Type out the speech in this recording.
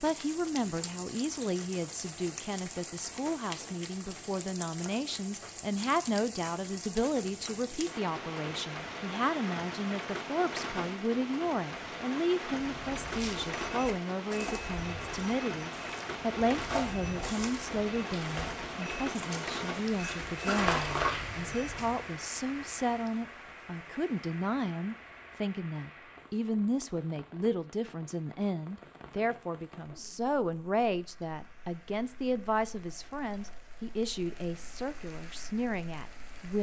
But he remembered how easily he had subdued Kenneth at the schoolhouse meeting before the nominations, and had no doubt of his ability to repeat the operation. He had imagined that the Forbes party would ignore it, and leave him the prestige of crowing over his opponent's timidity. At length they heard her coming slowly down, and presently she re-entered the drawing-room. As his heart was so set on it, I couldn't deny him, thinking that even this would make little difference in the end. Therefore become so enraged that, against the advice of his friends, he issued a circular sneering at